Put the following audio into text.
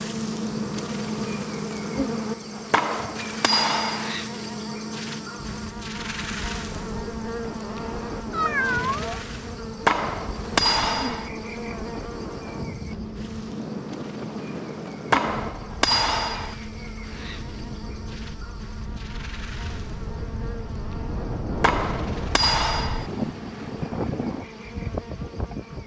(no speech)